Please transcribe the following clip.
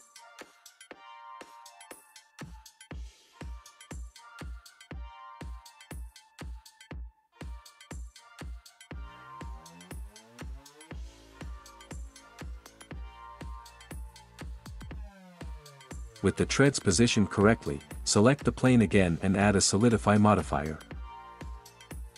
With the treads positioned correctly, select the plane again and add a solidify modifier.